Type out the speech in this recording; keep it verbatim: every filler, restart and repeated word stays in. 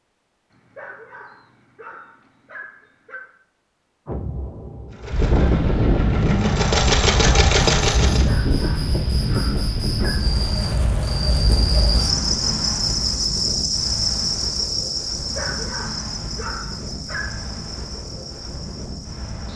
(no speech)